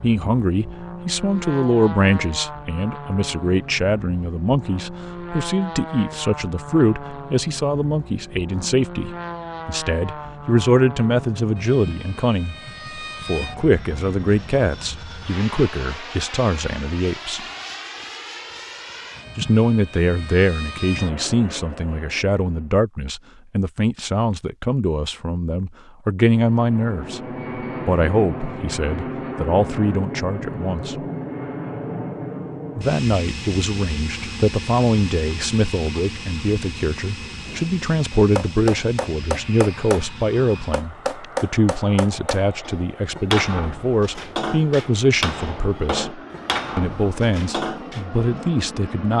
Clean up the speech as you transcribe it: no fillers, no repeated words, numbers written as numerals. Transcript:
Being hungry, he swung to the lower branches, and, amidst a great chattering of the monkeys, proceeded to eat such of the fruit as he saw the monkeys ate in safety. Instead, he resorted to methods of agility and cunning. For quick as are the great cats, even quicker is Tarzan of the Apes. Just knowing that they are there and occasionally seeing something like a shadow in the darkness and the faint sounds that come to us from them are getting on my nerves. But I hope, he said, that all three don't charge at once. That night, it was arranged that the following day Smith Oldwick and Bertha Kircher should be transported to British headquarters near the coast by aeroplane, the 2 planes attached to the expeditionary force being requisitioned for the purpose. And at both ends, but at least they could not